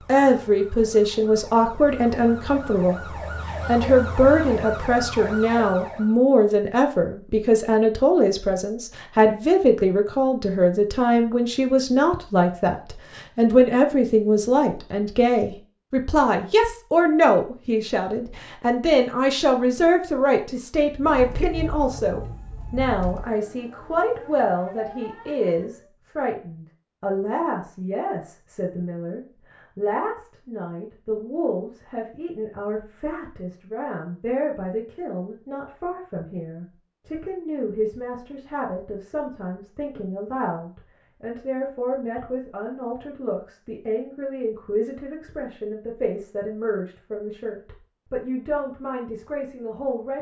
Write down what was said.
Every position was awkward and uncomfortable, and her burden oppressed her now more than ever because Anatole's presence had vividly recalled to her the time when she was not like that and when everything was light and gay. "Reply yes or no!" he shouted, "and then I shall reserve the right to state my opinion also." "Now I see quite well that he is frightened." "Alas, yes!" said the miller. "Last night the wolves have eaten our fattest ram there by the kiln not far from here." Chicken knew his master's habit of sometimes thinking aloud, and therefore met with unaltered looks the angrily inquisitive expression of the face that emerged from the shirt. "But you don't mind disgracing the whole regiment?"